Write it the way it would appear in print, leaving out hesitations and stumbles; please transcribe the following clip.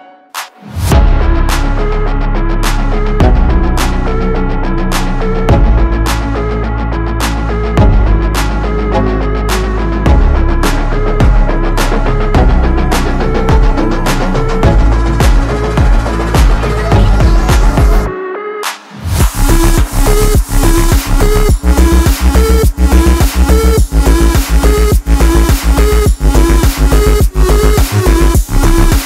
(no speech)